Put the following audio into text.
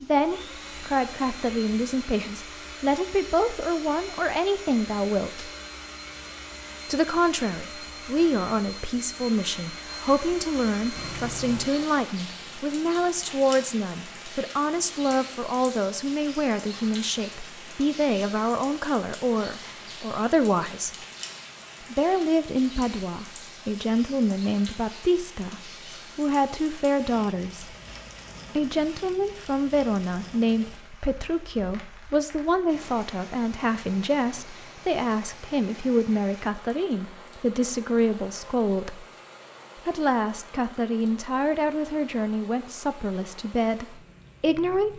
"Then," cried Catarina, losing patience, "let it be both, or one, or anything thou wilt." "To the contrary, we are on a peaceful mission, hoping to learn, trusting to enlighten, with malice towards none, but honest love for all those who may wear the human shape, be they of our own color or otherwise." There lived in Padua a gentleman named Baptista, who had 2 fair daughters. A gentleman from Verona named Petruchio was the one they thought of, and, half in jest, they asked him if he would marry Catharine, the disagreeable scold. At last Catharine, tired out with her journey, went supperless to bed. Ignorant